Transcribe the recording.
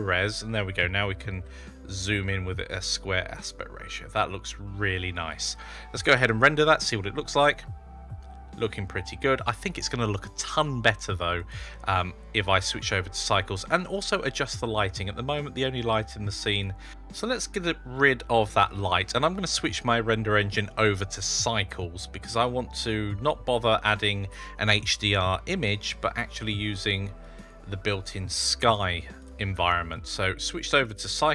res, and there we go. Now we can zoom in with a square aspect ratio. That looks really nice. Let's go ahead and render that, see what it looks like. Looking pretty good. I think it's going to look a ton better though if I switch over to cycles and also adjust the lighting. At the moment, the only light in the scene, so let's get rid of that light, and I'm going to switch my render engine over to cycles because I want to not bother adding an HDR image but actually using the built-in sky environment. So switched over to cycles.